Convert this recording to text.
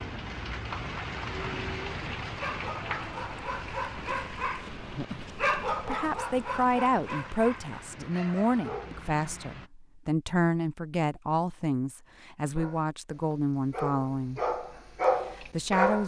Perhaps they cried out in protest in the morning, faster, then turn and forget all things as we watch the golden one following. The shadows